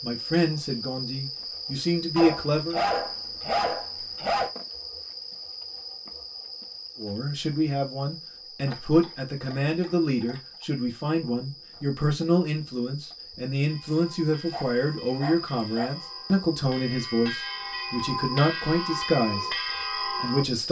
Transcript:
"My friend," said Gondy, "you seem to be a clever—" or should we have one, and put at the command of the leader, should we find one, your personal influence and the influence you have acquired over your comrades?" A cynical tone in his voice, which he could not quite disguise, and which astonished M.